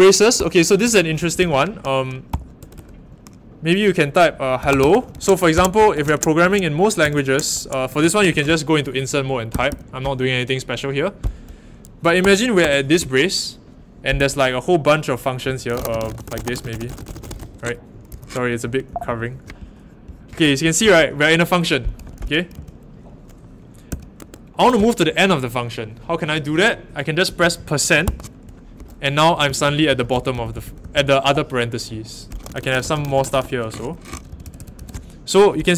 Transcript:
Braces. Okay, so this is an interesting one. Maybe you can type hello. So for example, if you're programming in most languages, for this one you can just go into insert mode and type. I'm not doing anything special here. But imagine we're at this brace, and there's like a whole bunch of functions here, like this maybe. Right? Sorry, it's a bit covering. Okay, as you can see, right, we're in a function. Okay? I want to move to the end of the function. How can I do that? I can just press %, and now I'm suddenly at the bottom of the other parentheses. I can have some more stuff here also. So you can